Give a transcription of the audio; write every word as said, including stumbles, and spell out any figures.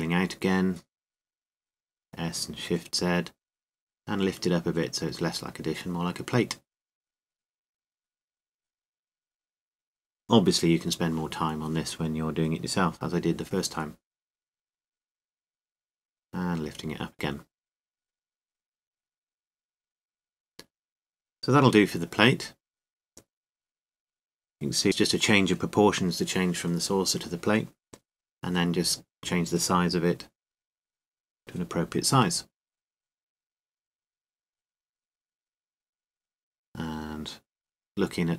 out again, S and Shift Z, and lift it up a bit so it's less like addition, more like a plate. Obviously you can spend more time on this when you're doing it yourself, as I did the first time. And lifting it up again. So that'll do for the plate. You can see it's just a change of proportions to change from the saucer to the plate, and then just change the size of it to an appropriate size. And looking at